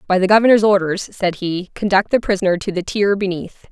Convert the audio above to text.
By the governor's orders, said he, conduct the prisoner to the tier beneath.